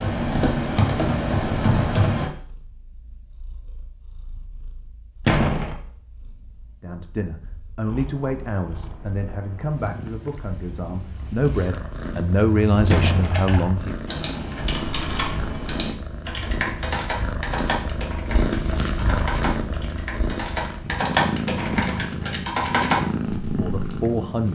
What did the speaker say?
Down to dinner, only to wait hours, and then having come back with a book under his arm, no bread, and no realization of how long he... For the 400th